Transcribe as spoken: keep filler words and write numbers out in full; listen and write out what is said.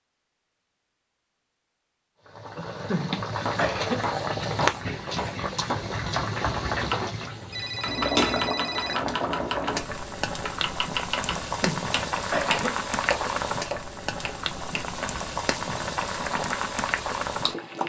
(no speech)